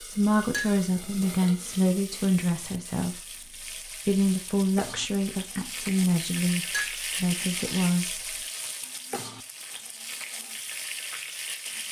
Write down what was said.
So Margaret rose up and began slowly to undress herself, feeling the full luxury of acting leisurely, late as it was.